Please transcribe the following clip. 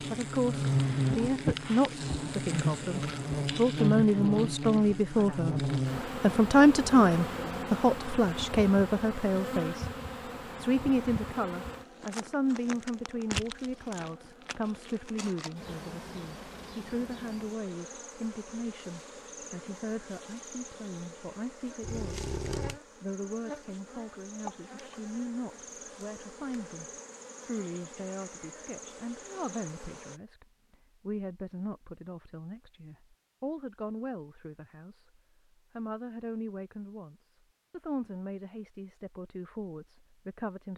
But of course, the effort not to think of them brought them on even more strongly before her, and from time to time the hot flush came over her pale face, sweeping it into colour as a sunbeam from between watery clouds comes swiftly moving over the sea. He threw the hand away with indignation as he heard her icy tone, for icy it was, though the words came faltering out as if she knew not where to find them. Truly they are to be sketched, and they are very picturesque. We had better not put it off till next year. All had gone well through the house. Her mother had only wakened once. Mr. Thornton made a hasty step or two forwards, recovered himself